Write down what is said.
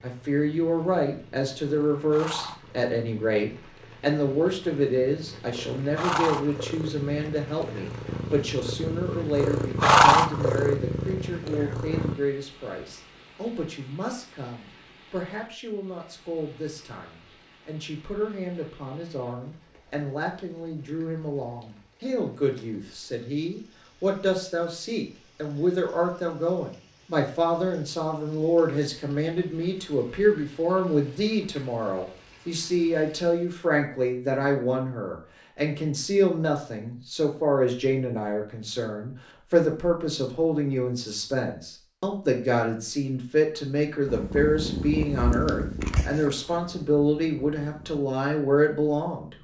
I fear you are right as to the reverse, at any rate. And the worst of it is, I shall never be able to choose a man to help me, but shall sooner or later be compelled to marry the creature who will pay the greatest price. Oh, but you must come. Perhaps you will not scold this time." And she put her hand upon his arm, and laughingly drew him along. "Hail, good youth," said he, "what dost thou seek, and whither art thou going?" "My father and sovereign lord has commanded me to appear before him with thee tomorrow. You see, I tell you frankly that I won her, and conceal nothing, so far as Jane and I are concerned, for the purpose of holding you in suspense. Help that God had seen fit to make her the fairest being on earth, and the responsibility would have to lie where it belonged.